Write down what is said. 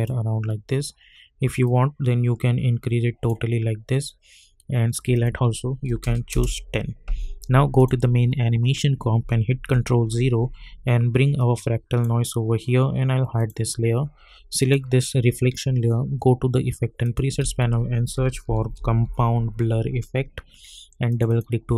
around like this. If you want, then you can increase it totally like this, and scale height also you can choose 10. Now go to the main animation comp and hit Ctrl+0 and bring our fractal noise over here, and I'll hide this layer. Select this reflection layer, go to the effect and presets panel and search for compound blur effect and double click to